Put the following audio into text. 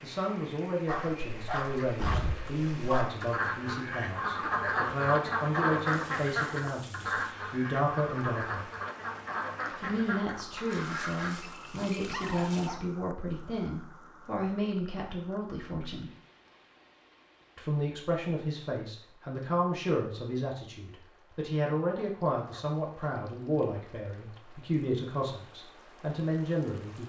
The sun was already approaching the snowy range that gleamed white above the fleecy clouds. The clouds, undulating at the base of the mountains, grew darker and darker. "For me that's true," he said. "My deep sea blood must be wore pretty thin, for I've made and kept a worldly fortune." From the expression of his face and the calm assurance of his attitude, that he had already acquired the somewhat proud and warlike bearing peculiar to Cossacks, and to men generally who